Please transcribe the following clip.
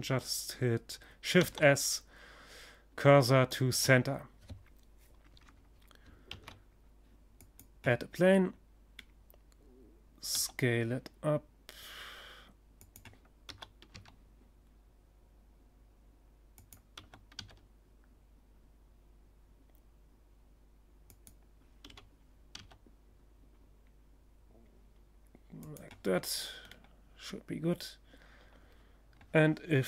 just hit Shift-S, cursor to center. Add a plane, scale it up. Like that, should be good. And if